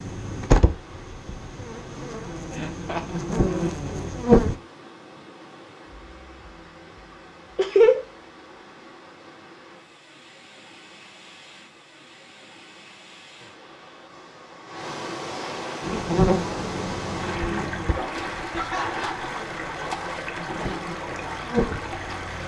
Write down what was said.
(no speech)